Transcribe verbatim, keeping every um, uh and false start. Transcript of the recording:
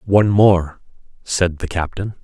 "One more," said the captain.